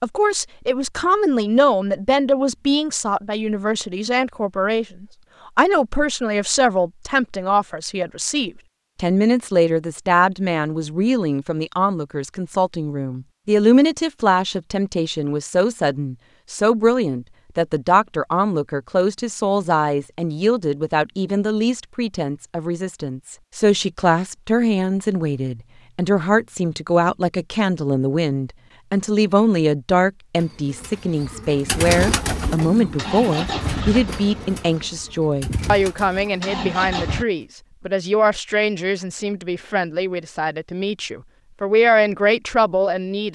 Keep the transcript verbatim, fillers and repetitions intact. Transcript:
Of course, it was commonly known that Benda was being sought by universities and corporations. I know personally of several tempting offers he had received. Ten minutes later, the stabbed man was reeling from the onlookers' consulting room. The illuminative flash of temptation was so sudden, so brilliant, that the doctor onlooker closed his soul's eyes and yielded without even the least pretense of resistance. So she clasped her hands and waited, and her heart seemed to go out like a candle in the wind, and to leave only a dark, empty, sickening space where, a moment before, it had beat in anxious joy. I saw you coming and hid behind the trees, but as you are strangers and seem to be friendly, we decided to meet you, for we are in great trouble and need